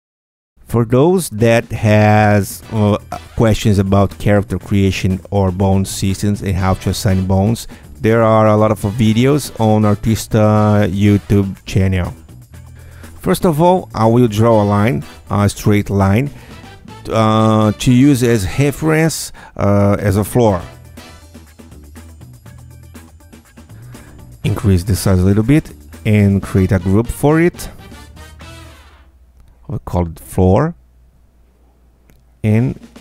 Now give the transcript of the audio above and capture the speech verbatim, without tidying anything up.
For those that has uh, questions about character creation or bone systems and how to assign bones, there are a lot of videos on Artista YouTube channel. First of all, I will draw a line, a straight line, uh, to use as reference uh, as a floor. Increase the size a little bit and create a group for it. We'll call it floor, and